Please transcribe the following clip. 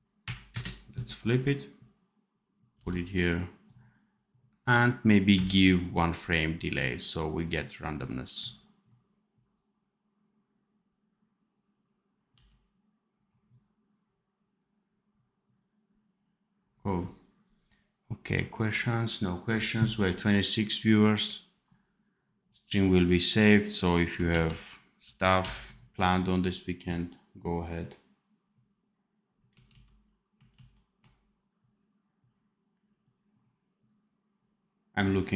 Let's flip it, put it here, and maybe give 1 frame delay so we get randomness. Cool. Okay, questions? No questions. We have 26 viewers. Stream will be saved, so if you have stuff planned on this weekend, go ahead. I'm looking